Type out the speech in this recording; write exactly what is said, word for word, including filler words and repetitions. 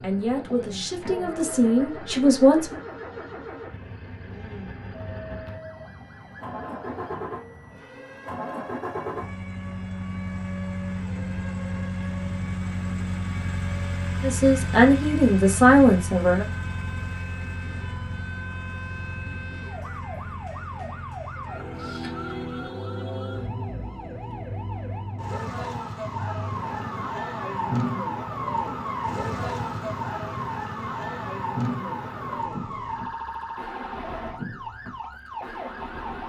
And yet, with the shifting of the scene, she was once... This is unheeding the silence of her.